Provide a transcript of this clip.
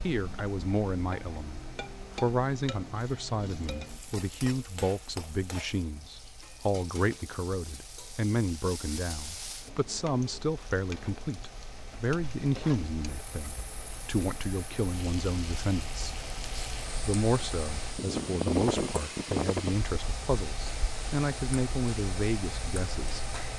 Here I was more in my element, for rising on either side of me were the huge bulks of big machines, all greatly corroded and many broken down, but some still fairly complete. Very inhuman, you may think, to want to go killing one's own descendants. The more so, as for the most part they had the interest of puzzles, and I could make only the vaguest guesses